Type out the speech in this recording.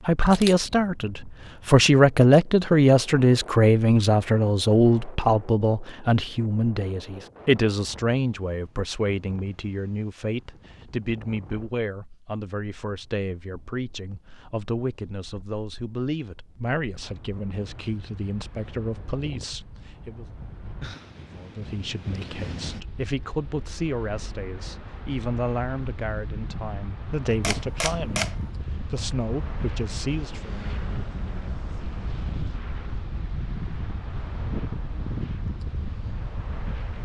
Hypatia started, for she recollected her yesterday's cravings after those old, palpable, and human deities. It is a strange way of persuading me to your new faith, to bid me beware, on the very first day of your preaching, of the wickedness of those who believe it. Marius had given his key to the inspector of police. It was that he should make haste. If he could but see Orestes, even alarm the guard in time. The day was declining. The snow, which has ceased from me,